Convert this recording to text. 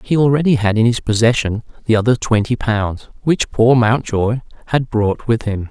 He already had in his possession the other £20, which poor Mountjoy had brought with him.